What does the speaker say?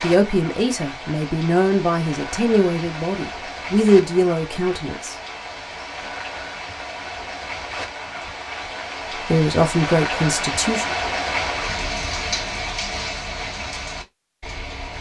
The opium eater may be known by his attenuated body, withered yellow countenance. There is often great constitution.